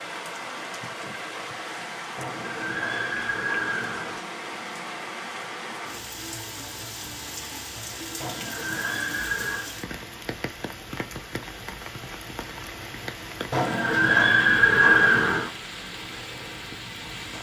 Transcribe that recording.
(no speech)